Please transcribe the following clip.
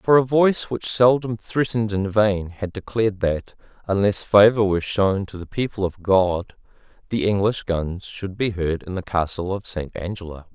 For a voice which seldom threatened in vain had declared that, unless favour were shown to the people of God, the English guns should be heard in the castle of St. Angela.